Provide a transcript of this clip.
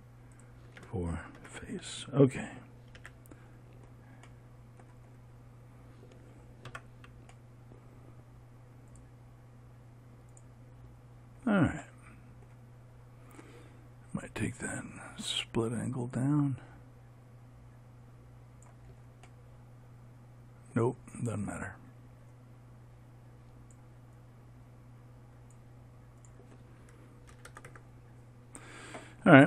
for face. Okay. All right. Might take that split angle down. Nope, doesn't matter. All right.